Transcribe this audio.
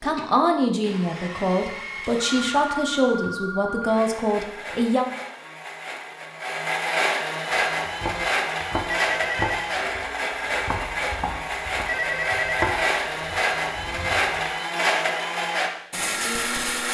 Come on, Eugenia, they called, but she shrugged her shoulders with what the girls called a young...